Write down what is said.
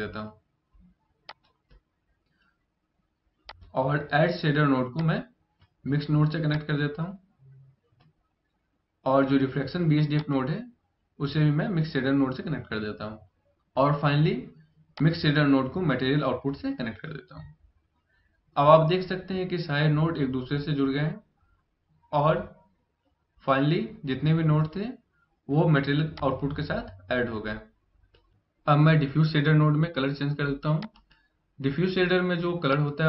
देता हूँ और ऐड शेडर नोड को मैं मिक्स नोड से कनेक्ट कर देता हूँ और जो रिफ्लेक्शन BSDF नोड है उसे भी मैं मिक्स शेडर नोड से कनेक्ट कर देता हूँ और फाइनली मिक्स शेडर नोड को मटेरियल आउटपुट से कनेक्ट कर देता हूँ। अब आप देख सकते हैं कि सारे नोड एक दूसरे से जुड़ गए हैं और फाइनली जितने भी नोड थे वो मटेरियल आउटपुट के साथ ऐड हो गए। अब मैं डिफ्यूज शेडर नोड में कलर चेंज कर देता हूँ। डिफ्यूज शेडर में जो कलर होता है